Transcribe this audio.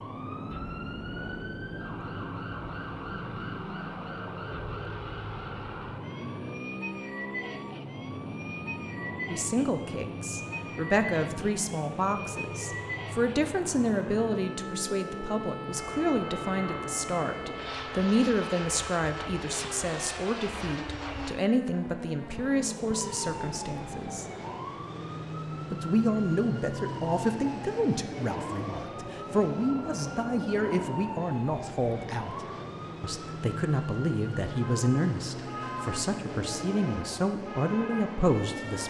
Single cakes, Rebecca of 3 small boxes, for a difference in their ability to persuade the public was clearly defined at the start, though neither of them ascribed either success or defeat to anything but the imperious force of circumstances. But we are no better off if they don't, Ralph remarked, for we must die here if we are not hauled out. They could not believe that he was in earnest, for such a proceeding was so utterly opposed to the